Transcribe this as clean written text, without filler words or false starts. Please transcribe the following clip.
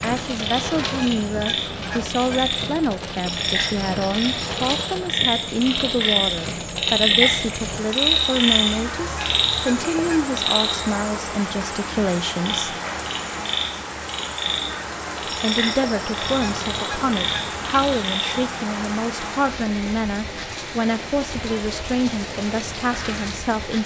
As his vessel drew nearer, he saw a red flannel cap which he had on fall from his head into the water, but of this he took little or no notice, continuing his odd smiles and gesticulations, and endeavoured to throw himself upon it, howling and shrieking in the most heart rending manner, when I forcibly restrained him from thus casting himself into